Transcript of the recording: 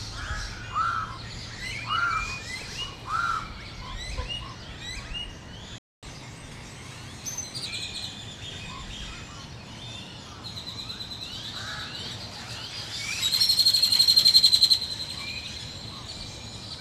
(no speech)